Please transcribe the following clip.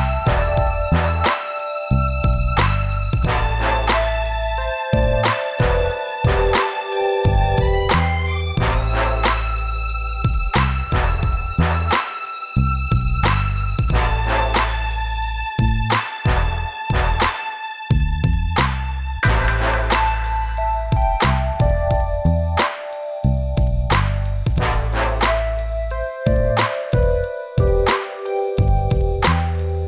(no speech)